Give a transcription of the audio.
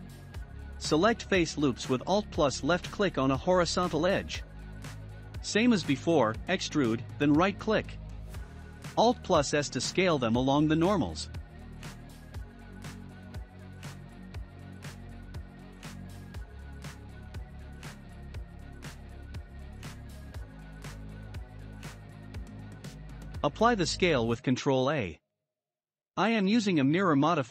Select face loops with Alt plus left click on a horizontal edge. Same as before, extrude, then right click. Alt plus S to scale them along the normals. Apply the scale with Ctrl A. I am using a mirror modifier